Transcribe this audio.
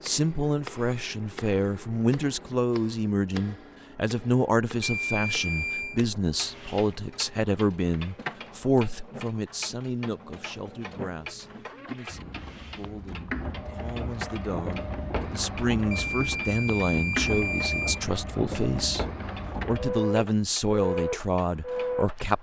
simple and fresh and fair, from winter's close emerging, as if no artifice of fashion, business, politics had ever been, forth from its sunny nook of sheltered grass, innocent, golden, calm as the dawn, to the spring's first dandelion chose its trustful face, or to the leavened soil they trod, or